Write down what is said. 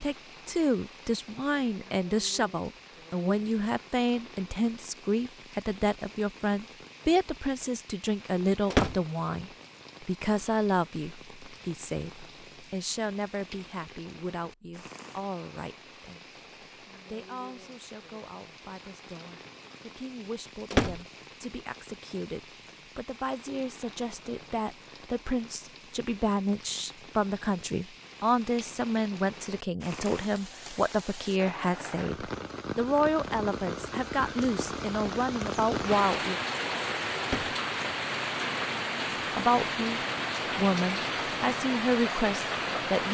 Take 2. This wine and this shovel. And when you have feigned intense grief at the death of your friend, bid the princess to drink a little of the wine. Because I love you, he said, and shall never be happy without you. All right then. They also shall go out by this door. The king wished both of them to be executed, but the vizier suggested that the prince should be banished from the country. On this, some men went to the king and told him what the fakir had said. The royal elephants have got loose and are running about wildly. About you, woman, I see her request that